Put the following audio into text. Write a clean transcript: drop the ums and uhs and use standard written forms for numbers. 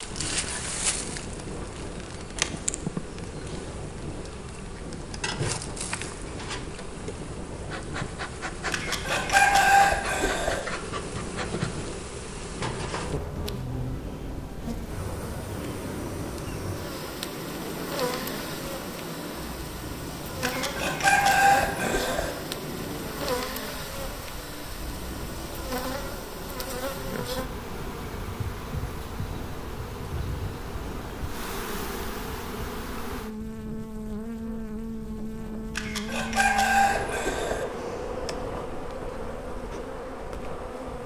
(no speech)